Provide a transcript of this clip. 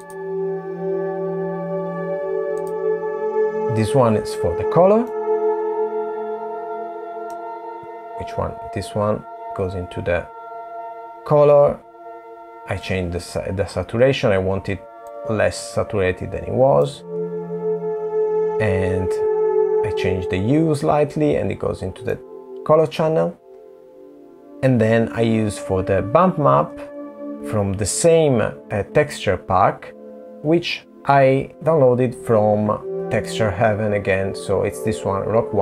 This one is for the color. Which one? This one goes into the color. I changed the saturation. I want it less saturated than it was. And I changed the hue slightly and it goes into the color channel. And then I use for the bump map from the same texture pack, which I downloaded from Texture Heaven again. So it's this one, Rock